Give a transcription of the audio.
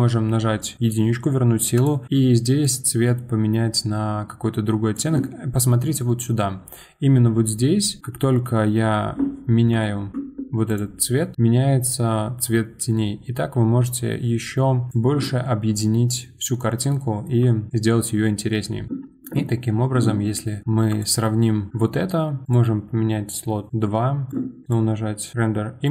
Можем нажать единичку, вернуть силу, и здесь цвет поменять на какой-то другой оттенок. Посмотрите вот сюда. Именно вот здесь, как только я меняю вот этот цвет, меняется цвет теней. И так вы можете еще больше объединить всю картинку и сделать ее интереснее. И таким образом, если мы сравним вот это, можем поменять слот 2, нажать Render